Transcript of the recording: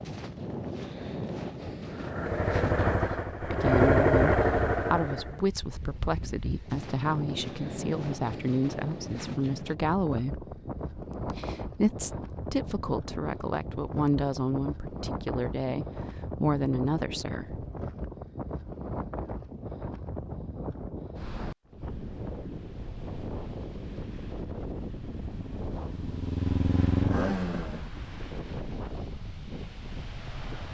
began William, out of his wits with perplexity as to how he should conceal his afternoon's absence from Mr. Galloway. "It's difficult to recollect what one does on one particular day more than another, sir."